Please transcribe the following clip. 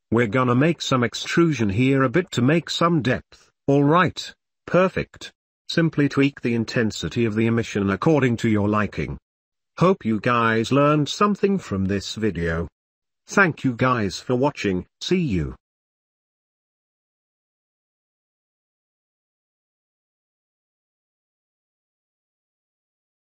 We're gonna make some extrusion here a bit to make some depth. Alright, perfect. Simply tweak the intensity of the emission according to your liking. Hope you guys learned something from this video. Thank you guys for watching, see you.